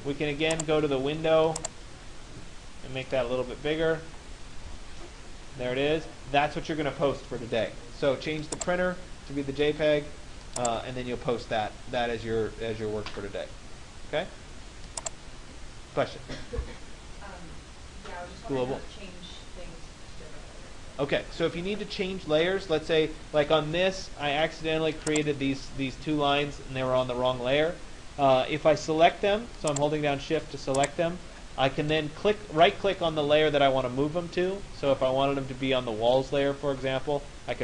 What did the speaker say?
We can again go to the window and make that a little bit bigger. There it is. That's what you're going to post for today. So change the printer to be the JPEG, and then you'll post that as your work for today. Okay? Question? Yeah, I was just wondering how to change things differently. Okay, so if you need to change layers, let's say like on this, I accidentally created these 2 lines and they were on the wrong layer. If I select them, so I'm holding down Shift to select them, I can then right-click on the layer that I want to move them to. So if I wanted them to be on the walls layer, for example, I can